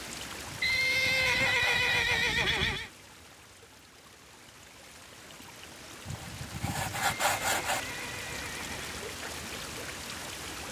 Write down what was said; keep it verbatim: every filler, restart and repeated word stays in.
(no speech)